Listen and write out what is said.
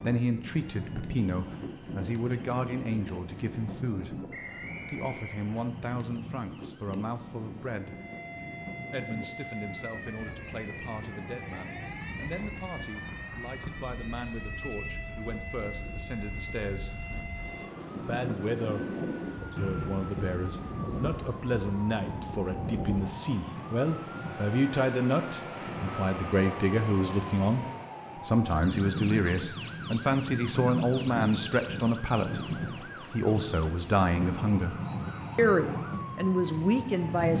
Then he entreated Peppino, as he would a guardian angel, to give him food. He offered him 1,000 francs for a mouthful of bread. Edmund stiffened himself in order to play the part of a dead man, and then the party, lighted by the man with the torch, who went first, ascended the stairs. "Bad weather," observed one of the bearers. "Not a pleasant night for a dip in the sea. Well, have you tied the knot?" inquired the grave digger, who was looking on. Sometimes he was delirious, and fancied he saw an old man stretched on a pallet. He also was dying of hunger. And was weakened by a